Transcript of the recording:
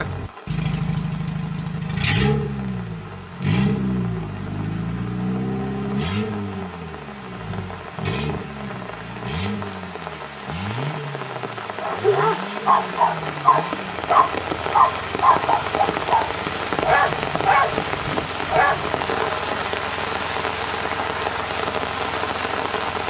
(no speech)